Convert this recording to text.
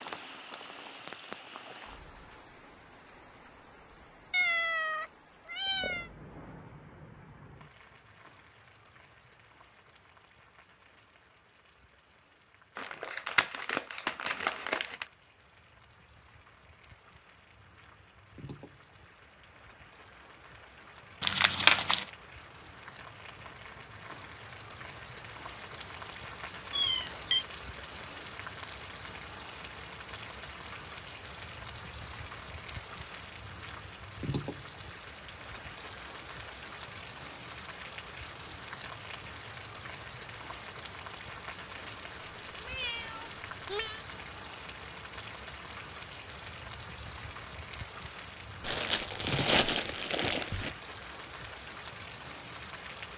(no speech)